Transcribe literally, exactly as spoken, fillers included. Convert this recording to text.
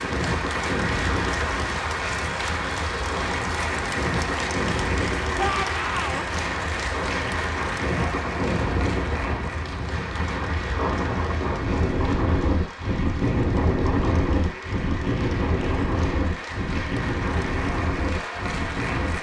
(no speech)